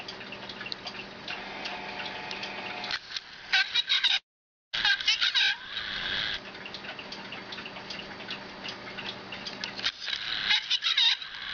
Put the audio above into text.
(no speech)